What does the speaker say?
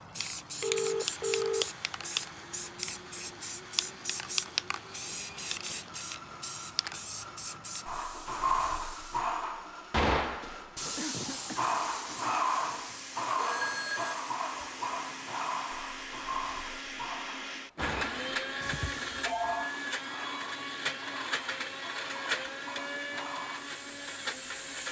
(no speech)